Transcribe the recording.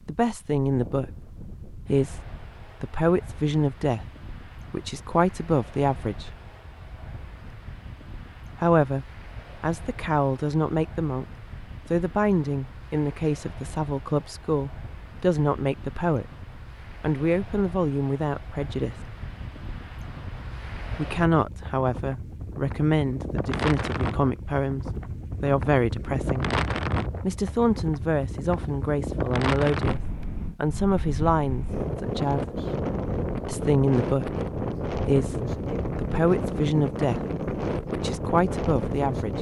The best thing in the book is the poet's vision of death, which is quite above the average. However, as the cowl does not make the monk, so the binding, in the case of the Savile Club School, does not make the poet, and we open the volume without prejudice. We cannot, however, recommend the definitively comic poems. They are very depressing. Mr. Thornton's verse is often graceful and melodious, and some of his lines, such as, "This thing in the book is the poet's vision of death, which is quite above the average."